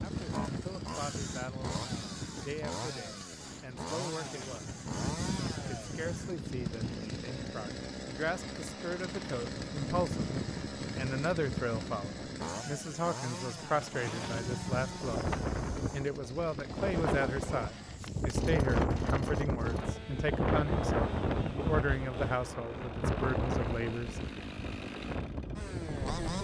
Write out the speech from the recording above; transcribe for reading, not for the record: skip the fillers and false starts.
After that, Philip fought his battles day after day, and slow work it was. He could scarcely see that he made any progress. He grasped the skirt of the coat impulsively, and another thrill followed. Mrs. Hawkins was prostrated by this last blow, and it was well that Clay was at her side, to stay her with comforting words, and take upon himself the ordering of the household with its burdens of labors